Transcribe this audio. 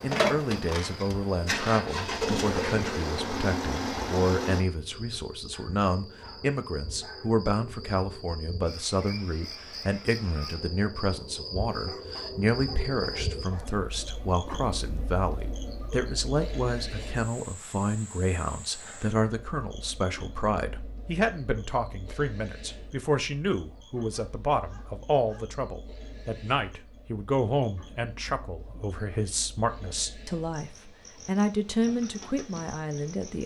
In the early days of overland travel, before the country was protected or any of its resources were known, immigrants who were bound for California by the southern route and ignorant of the near presence of water nearly perished from thirst while crossing the valley. There is likewise a kennel of fine greyhounds that are the colonel's special pride. He hadn't been talking 3 minutes before she knew who was at the bottom of all the trouble. At night, he would go home and chuckle over his smartness to life, and I determined to quit my island at the